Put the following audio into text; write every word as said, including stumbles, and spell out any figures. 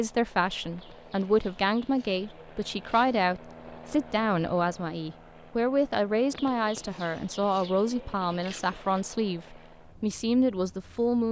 their fashion, and would have ganged my gait, but she cried out, "Sit down, O Asma'i!" Wherewith I raised my eyes to her and saw a rosy palm in a saffron sleeve. Meseemed it was the full moon.